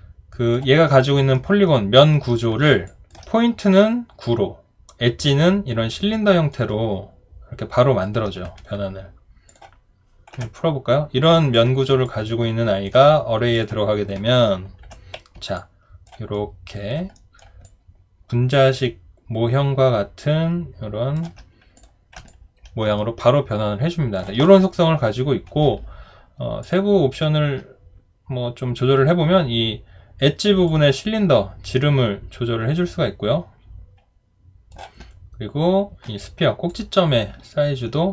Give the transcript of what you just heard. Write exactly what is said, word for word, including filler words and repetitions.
그 얘가 가지고 있는 폴리곤 면 구조를 포인트는 구로, 엣지는 이런 실린더 형태로 이렇게 바로 만들어줘요. 변환을. 풀어볼까요? 이런 면 구조를 가지고 있는 아이가 어레이에 들어가게 되면, 자, 이렇게 분자식 모형과 같은 이런 모양으로 바로 변환을 해줍니다. 이런 속성을 가지고 있고, 어, 세부 옵션을 뭐 좀 조절을 해보면 이 엣지 부분의 실린더, 지름을 조절을 해줄 수가 있고요. 그리고 이 스피어, 꼭지점의 사이즈도